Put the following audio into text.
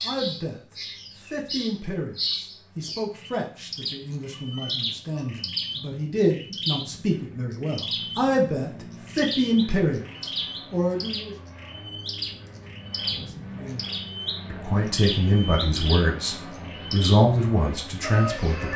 I bet 15 periods he spoke French that the Englishman might understand him, but he did not speak it very well. I bet 15 periods. Or do you... Quite taken in by these words, resolved at once to transport the